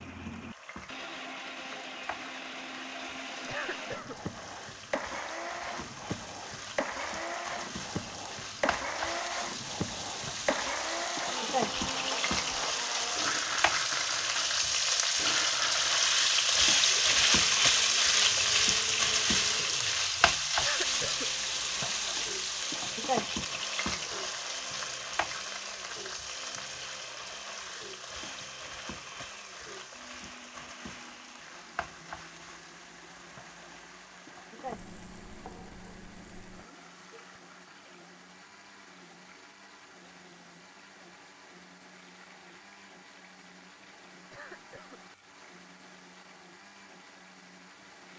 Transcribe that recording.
Okay. Okay. Okay.